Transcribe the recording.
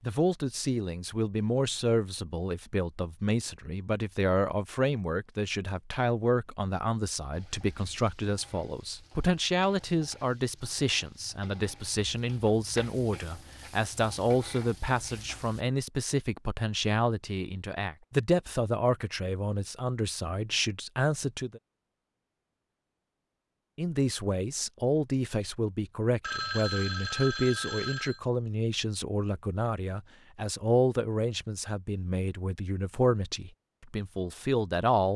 The vaulted ceilings will be more serviceable if built of masonry, but if they are of framework, they should have tile work on the underside to be constructed as follows. Potentialities are dispositions, and a disposition involves an order, as does also the passage from any specific potentiality into act. The depth of the architrave on its underside should answer to the... In these ways, all defects will be corrected, whether in metopies or intercolumniations or lacunaria, as all the arrangements have been made with uniformity. Been fulfilled at all,